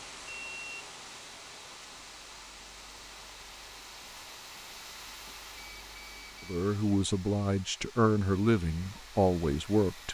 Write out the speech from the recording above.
Who was obliged to earn her living always worked.